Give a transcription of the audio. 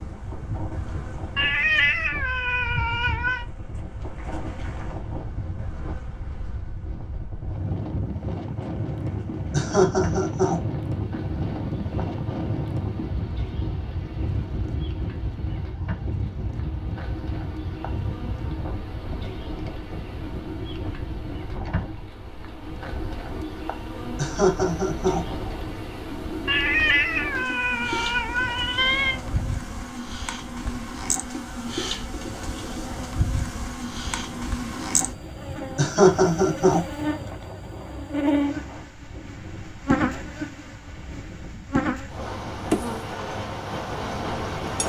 (no speech)